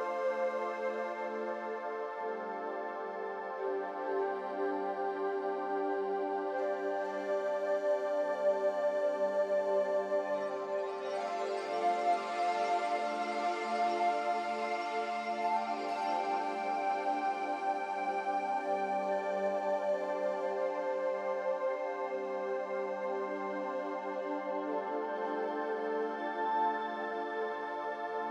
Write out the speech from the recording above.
(no speech)